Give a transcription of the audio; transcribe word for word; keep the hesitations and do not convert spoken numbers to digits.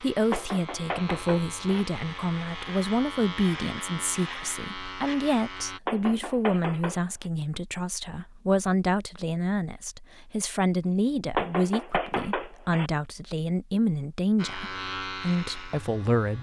The oath he had taken before his leader and comrade was one of obedience and secrecy, and yet the beautiful woman who was asking him to trust her was undoubtedly in earnest. His friend and leader was equally, undoubtedly, in imminent danger, and... I feel lurid.